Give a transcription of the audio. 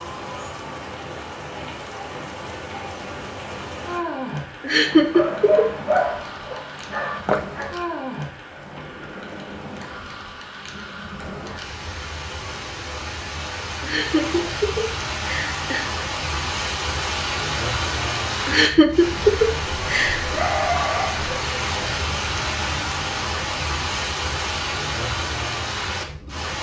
(no speech)